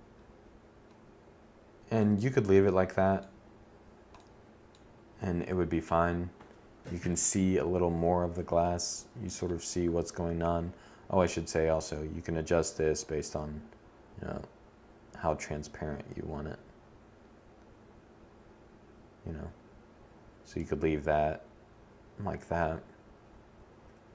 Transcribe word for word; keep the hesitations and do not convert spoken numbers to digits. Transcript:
And you could leave it like that, and it would be fine. You can see a little more of the glass. You sort of see what's going on. Oh, I should say also, you can adjust this based on, you know, how transparent you want it. You know, so you could leave that like that.